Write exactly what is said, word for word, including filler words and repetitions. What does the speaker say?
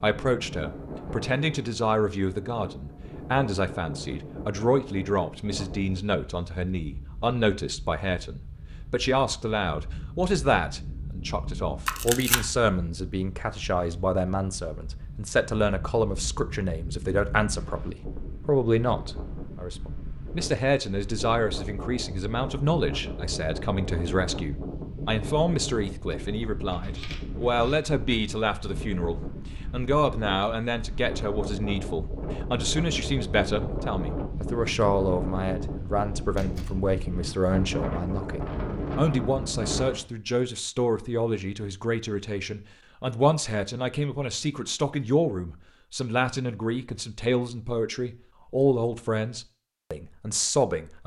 I approached her, pretending to desire a view of the garden, and, as I fancied, adroitly dropped Missus Dean's note onto her knee, unnoticed by Hareton. But she asked aloud, "What is that?" and chucked it off. Or reading sermons and being catechised by their manservant, and set to learn a column of scripture names if they don't answer properly. "Probably not," I responded. "Mister Hareton is desirous of increasing his amount of knowledge," I said, coming to his rescue. I informed Mister Heathcliff, and he replied, "Well, let her be till after the funeral, and go up now and then to get her what is needful, and as soon as she seems better, tell me." I threw a shawl over my head and ran to prevent them from waking Mister Earnshaw by knocking. "Only once I searched through Joseph's store of theology to his great irritation, and once, Hareton, I came upon a secret stock in your room, some Latin and Greek and some tales and poetry, all old friends," and sobbing